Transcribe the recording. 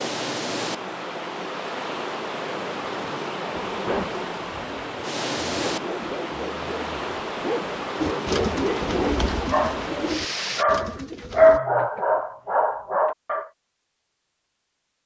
(no speech)